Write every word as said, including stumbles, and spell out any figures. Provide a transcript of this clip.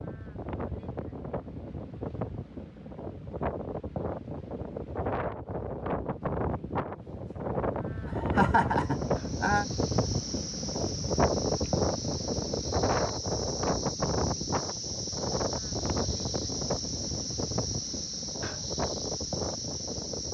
(no speech)